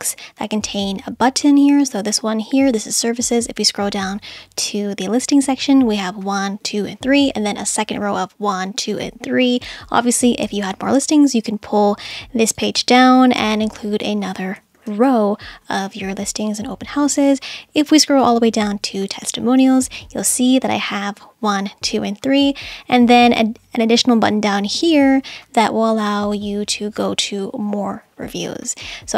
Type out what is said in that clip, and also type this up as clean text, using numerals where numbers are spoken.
box that contain a button here. So this one here, this is services. If we scroll down to the listing section, we have 1, 2, and 3, and then a second row of 1, 2, and 3. Obviously, if you had more listings, you can pull this page down and include another row of your listings and open houses. If we scroll all the way down to testimonials, you'll see that I have 1, 2, and 3, and then an additional button down here that will allow you to go to more reviews. So